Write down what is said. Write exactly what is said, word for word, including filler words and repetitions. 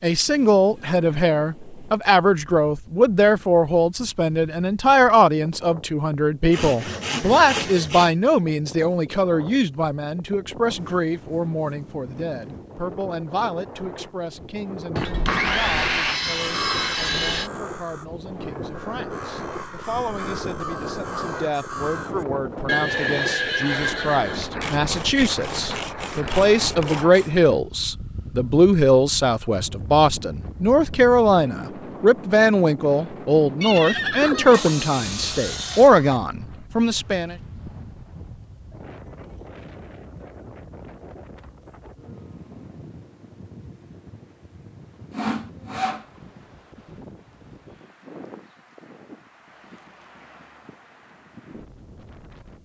A single head of hair of average growth would therefore hold suspended an entire audience of two hundred people. Black is by no means the only color used by men to express grief or mourning for the dead. Purple and violet to express kings and queens of God is the color of mourning for cardinals and kings of France. The following is said to be the sentence of death, word for word, pronounced against Jesus Christ. Massachusetts, the place of the great hills, the Blue Hills southwest of Boston. North Carolina, Rip Van Winkle, Old North, and Turpentine State. Oregon, from the Spanish.